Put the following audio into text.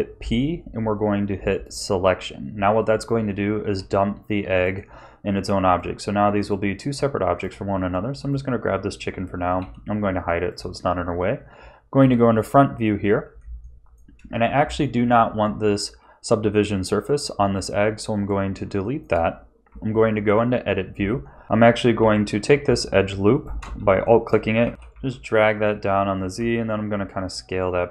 hit P and we're going to hit selection. Now what that's going to do is dump the egg in its own object. So now these will be two separate objects from one another. So I'm just going to grab this chicken for now. I'm going to hide it so it's not in our way. I'm going to go into front view here. And I actually do not want this subdivision surface on this egg, so I'm going to delete that. I'm going to go into edit view. I'm actually going to take this edge loop by alt clicking it, just drag that down on the Z, and then I'm going to kind of scale that